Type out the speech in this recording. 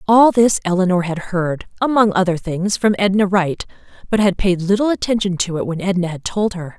All this Eleanor had heard, among other things, from Edna Wright, but had paid little attention to it when Edna had told her.